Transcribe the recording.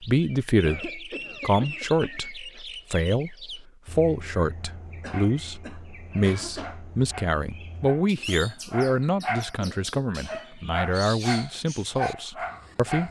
Be defeated. Come short. Fail. Fall short. Lose. Miss. Miscarry. But we are not this country's government. Neither are we simple souls.